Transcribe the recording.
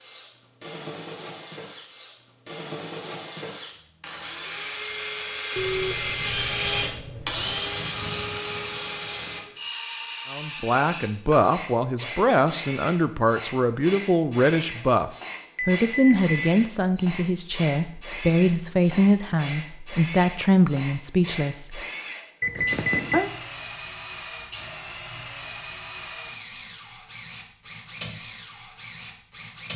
Black and buff, while his breast and underparts were a beautiful reddish buff. Ferguson had again sunk into his chair, buried his face in his hands, and sat trembling and speechless.